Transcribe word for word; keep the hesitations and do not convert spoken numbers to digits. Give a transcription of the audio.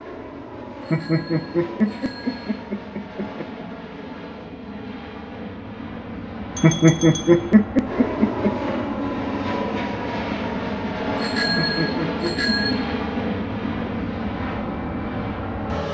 (no speech)